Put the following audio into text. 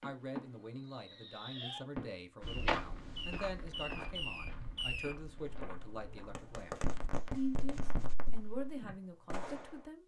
I read in the waning light of the dying midsummer day for a little while, and then, as darkness came on, I turned to the switchboard to light the electric lamp. Indians? And were they having no contact with them?